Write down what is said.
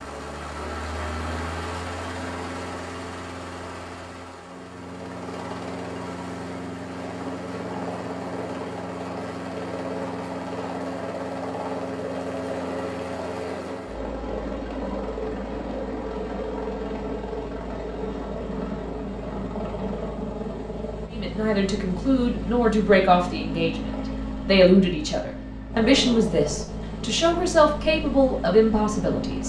Neither to conclude nor to break off the engagement. They eluded each other. Ambition was this: to show herself capable of impossibilities.